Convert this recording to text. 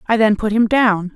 I then put him down.